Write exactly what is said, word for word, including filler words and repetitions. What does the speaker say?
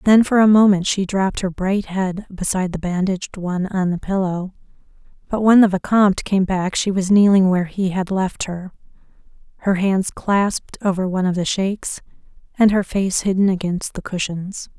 Then for a moment she dropped her bright head beside the bandaged one on the pillow. But when the Vicomte came back, she was kneeling where he had left her, her hands clasped over one of the shakes, and her face hidden against the cushions.